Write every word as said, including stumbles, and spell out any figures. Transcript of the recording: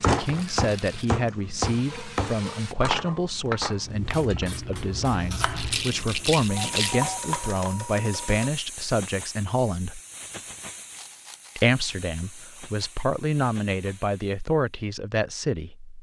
The king said that he had received from unquestionable sources intelligence of designs which were forming against the throne by his banished subjects in Holland. Amsterdam was partly nominated by the authorities of that city.